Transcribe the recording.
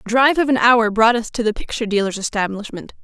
Drive of an hour brought us to the picture dealer's establishment.